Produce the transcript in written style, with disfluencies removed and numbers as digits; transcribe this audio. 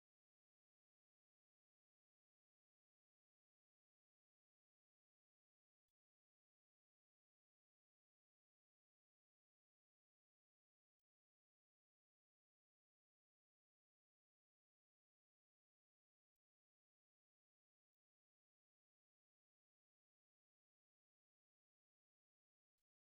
(no speech)